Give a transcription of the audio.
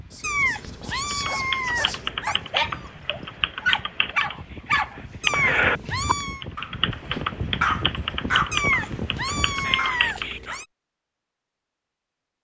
(no speech)